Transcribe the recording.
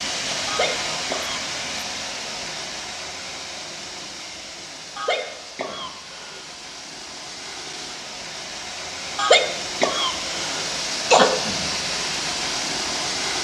(no speech)